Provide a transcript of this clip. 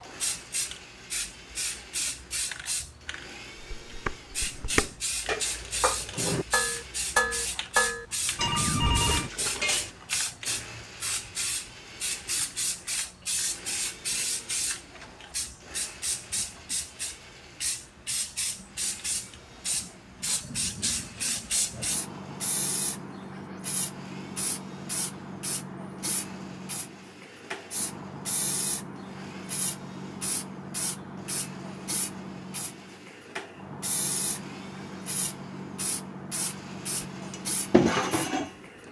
(no speech)